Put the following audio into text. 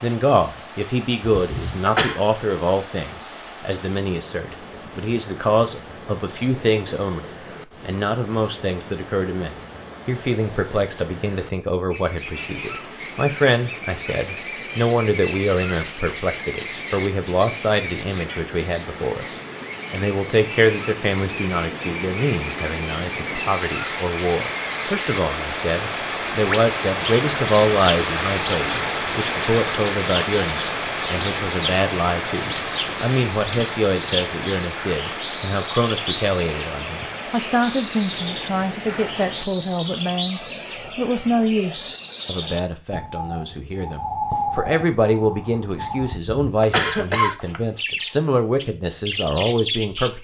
Then God, if he be good, is not the author of all things, as the many assert, but he is the cause of a few things only, and not of most things that occur to men. Here, feeling perplexed, I began to think over what had preceded. My friend, I said, no wonder that we are in our perplexities, for we have lost sight of the image which we had before us, and they will take care that their families do not exceed their means, having nigh to poverty or war. First of all, I said, there was that greatest of all lies in high places, which the poet told about Uranus, and which was a bad lie too. I mean what Hesiod says that Uranus did, and how Cronus retaliated on him. I started drinking, trying to forget that poor Talbot man. It was no use. Have a bad effect on those who hear them. For everybody will begin to excuse his own vices when he is convinced that similar wickednesses are always being perpetrated.